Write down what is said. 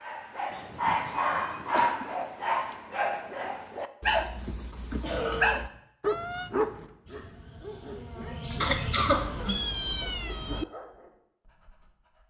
(no speech)